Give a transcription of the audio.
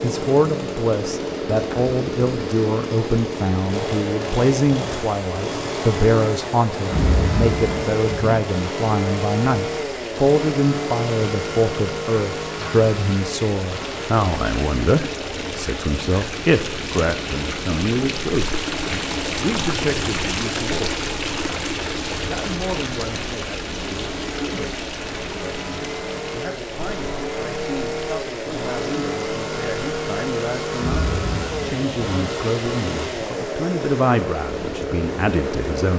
Henceforward bless that old ill-doer open-found, who, blazing at twilight, the barrows haunted, naked though a dragon flying by night, folded in fire the folk of earth, dread him sore. How, I wonder, he said to himself, if Grafton is telling me the truth? These detectives are used to war. Not more than one should have to do, should they? Perhaps finally I see stopping from that window to compare his time with ours from ours. Changes in his clothing and a tiny bit of eyebrow which had been added to his own